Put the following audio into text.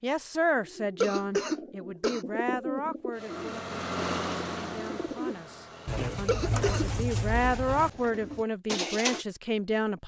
"Yes, sir," said John. "It would be rather awkward if one of these branches came down upon us."